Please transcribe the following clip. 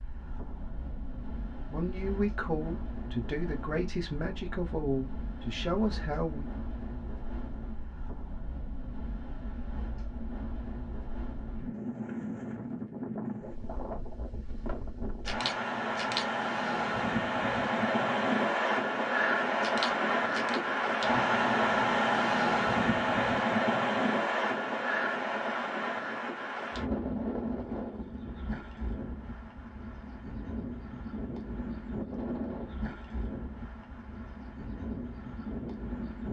On you we call to do the greatest magic of all, to show us how